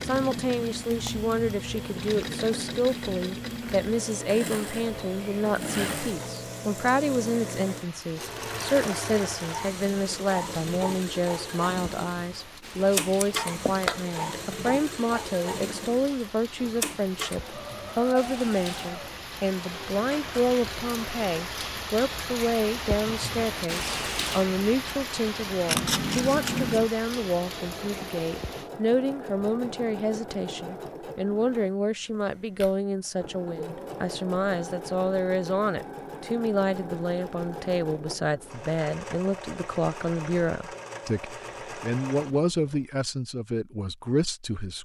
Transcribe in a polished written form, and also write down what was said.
Simultaneously, she wondered if she could do it so skillfully that Mrs. Abram Pantin would not see peace. When Prouty was in its infancy, certain citizens had been misled by Mormon Joe's mild eyes, low voice, and quiet manner. A framed motto extolling the virtues of friendship hung over the mantel, and the blind girl of Pompeii groped her way down the staircase on the neutral-tinted wall. He watched her go down the walk and through the gate, noting her momentary hesitation, and wondering where she might be going in such a wind. "I surmise that's all there is on it." Toomey lighted the lamp on the table beside the bed and looked at the clock on the bureau. And what was of the essence of it was grist to his